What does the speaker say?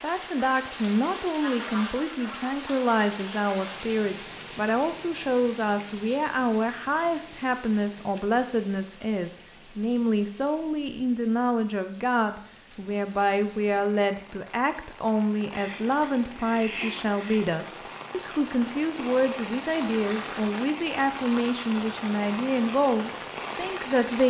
Such a doctrine not only completely tranquilizes our spirit, but also shows us where our highest happiness or blessedness is, namely solely in the knowledge of God, whereby we are led to act only as love and piety shall bid us. Those who confuse words with ideas, or with the affirmation which an idea involves, think that they